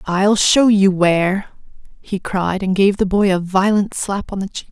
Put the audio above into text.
"I'll show you where," he cried, and gave the boy a violent slap on the cheek.